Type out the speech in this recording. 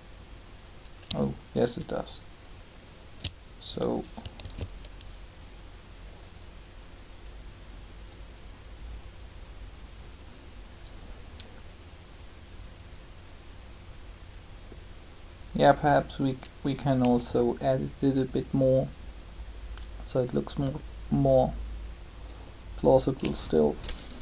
Oh, yes it does. So yeah, perhaps we can also add it a little bit more so it looks more plausible still.